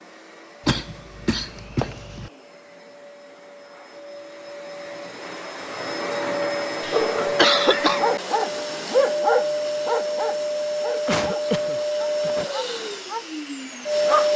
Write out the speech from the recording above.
(no speech)